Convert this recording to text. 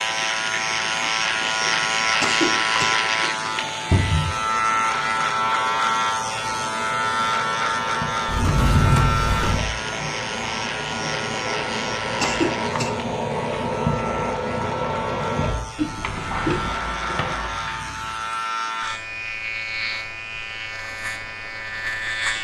(no speech)